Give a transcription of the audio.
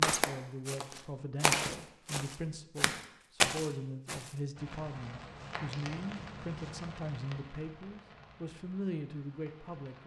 the word providential in the principal subordinate of his department, whose name, printed sometimes in the papers, was familiar to the great public